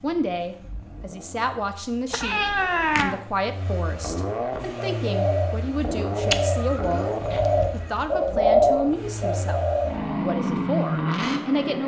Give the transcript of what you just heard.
One day, as he sat watching the sheep in the quiet forest and thinking what he would do should he see a wolf, he thought of a plan to amuse himself. What is it for? And I get no